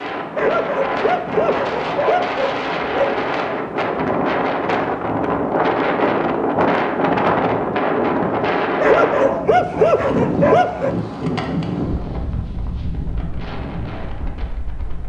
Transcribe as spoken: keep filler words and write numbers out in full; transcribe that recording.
(no speech)